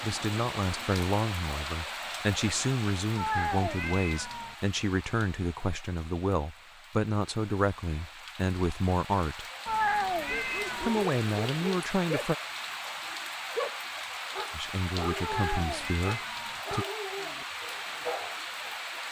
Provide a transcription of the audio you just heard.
This did not last very long, however, and she soon resumed her wonted ways, and she returned to the question of the will, but not so directly, and with more art. Come away, madam, you are trying to anger which accompanies fear.